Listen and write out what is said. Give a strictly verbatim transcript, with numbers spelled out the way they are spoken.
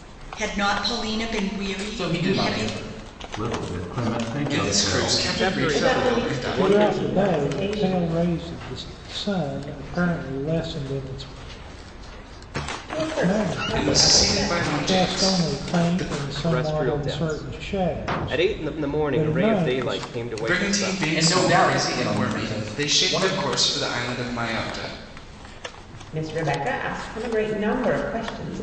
Had not Paulina been weary so he did and heavy? A little bit. Clement, thank you. This cruise chapter throughout the day, single rays of the sun apparently lessened in its It was succeeded by cast only faint and somewhat uncertain shadows. At eight in the morning, a ray of daylight came to wake us up. And no doubt is the wormy. They shaped their course for the island of Mayota. Miss Rebecca asked him a great number of questions